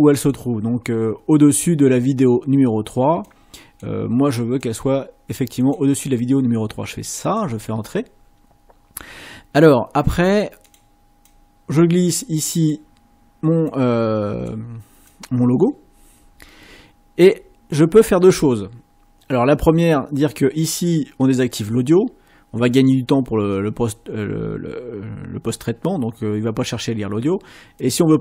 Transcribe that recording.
où elle se trouve, donc au-dessus de la vidéo numéro 3. Moi je veux qu'elle soit effectivement au-dessus de la vidéo numéro 3. Je fais ça, je fais entrer. Alors après, je glisse ici mon logo. Et je peux faire deux choses. Alors la première, dire que ici on désactive l'audio. On va gagner du temps pour le post-traitement, donc il ne va pas chercher à lire l'audio. Et si on veut